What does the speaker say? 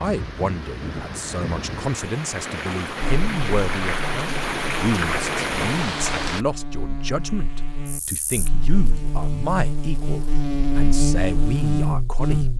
I wonder you had so much confidence as to believe him worthy of her. You must needs have lost your judgment to think you are my equal, and say we are colleagues.